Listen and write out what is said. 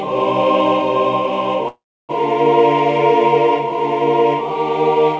(no speech)